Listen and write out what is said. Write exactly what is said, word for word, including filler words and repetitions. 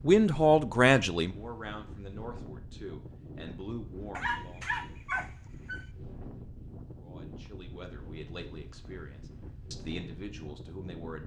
Wind hauled gradually more round from the northward, too, and blew warm along the raw and chilly weather we had lately experienced. The individuals to whom they were